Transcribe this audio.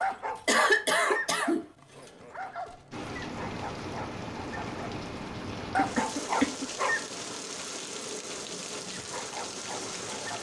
(no speech)